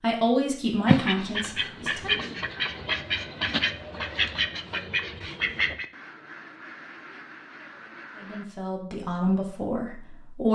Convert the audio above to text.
I always keep my conscience tight. I've been felled the autumn before.